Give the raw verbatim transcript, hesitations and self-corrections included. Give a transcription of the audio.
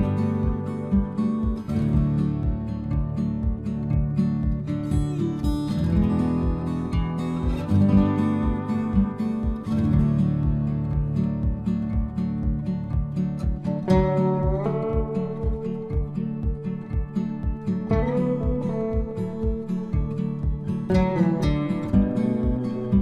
(no speech)